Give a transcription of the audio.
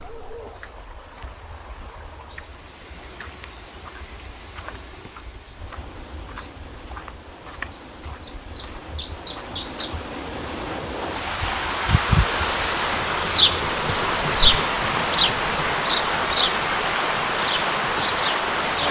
(no speech)